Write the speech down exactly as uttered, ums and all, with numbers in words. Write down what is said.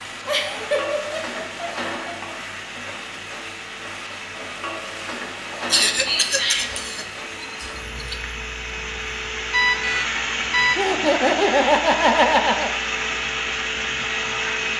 (no speech)